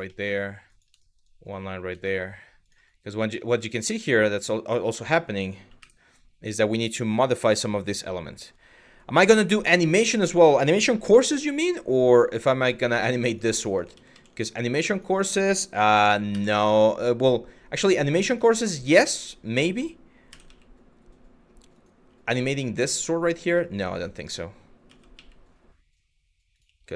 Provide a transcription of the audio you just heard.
right there, one line right there. Because what you can see here that's also happening is that we need to modify some of these elements. Am I going to do animation as well? Animation courses, you mean? Or if am I going to animate this sword? Because animation courses, no. Well, actually, animation courses, yes, maybe. Animating this sword right here? No, I don't think so.